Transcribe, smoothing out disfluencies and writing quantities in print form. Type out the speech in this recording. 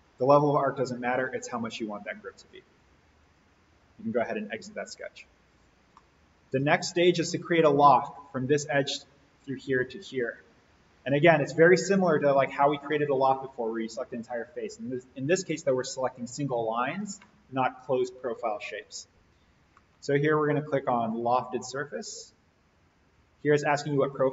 The level of arc doesn't matter, it's how much you want that grip to be. You can go ahead and exit that sketch. The next stage is to create a loft from this edge through here to here. And again, it's very similar to like how we created a loft before, where you select the entire face. In this case, though, we're selecting single lines, not closed profile shapes. So here we're going to click on Lofted Surface. Here it's asking you what profile